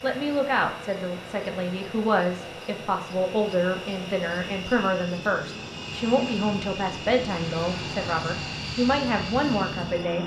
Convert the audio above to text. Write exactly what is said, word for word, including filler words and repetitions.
"Let me look out," said the second lady, who was, if possible, older and thinner and primmer than the first. "She won't be home till past bedtime, though," said Robert. "You might have one more cup a day."